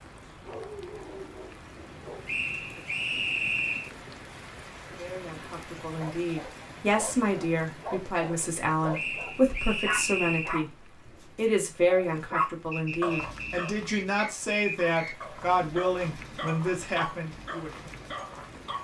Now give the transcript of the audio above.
Very uncomfortable indeed. Yes, my dear, replied Mrs. Allen, with perfect serenity. It is very uncomfortable indeed. And did you not say that, God willing, when this happened, you would